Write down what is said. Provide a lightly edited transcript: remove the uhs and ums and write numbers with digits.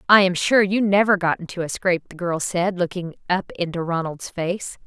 "I am sure you never got into a scrape," the girl said, looking up into Ronald's face.